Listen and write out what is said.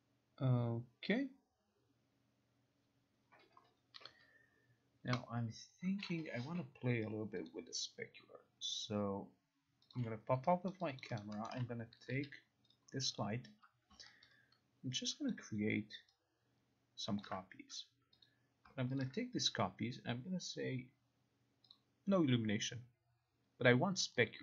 Okay. Now I'm thinking I want to play a little bit with the specular. So I'm going to pop up with my camera. I'm going to take this slide. I'm just going to create some copies. I'm going to take these copies and I'm going to say no illumination, but I want specular.